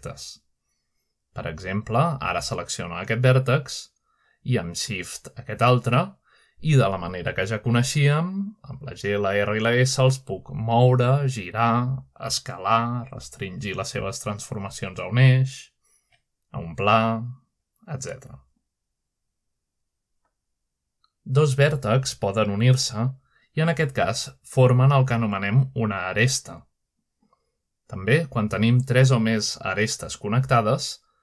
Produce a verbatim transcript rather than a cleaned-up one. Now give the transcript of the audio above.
objectes. Per exemple, ara selecciono aquest vèrtex i amb Shift aquest altre, i de la manera que ja coneixíem, amb la G, la R i la S els puc moure, girar, escalar, restringir les seves transformacions a un eix, a un pla, etcètera. Dos vèrtexs poden unir-se i en aquest cas formen el que anomenem una aresta. També, quan tenim tres o més arestes connectades,